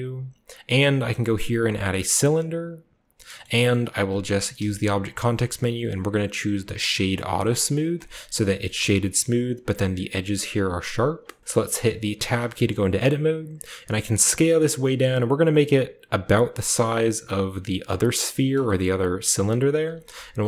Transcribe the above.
And I can go here and add a cylinder. And I will just use the object context menu, and we're going to choose the shade auto smooth so that it's shaded smooth, but then the edges here are sharp. So let's hit the tab key to go into edit mode, and I can scale this way down, and we're going to make it about the size of the other sphere or the other cylinder there. And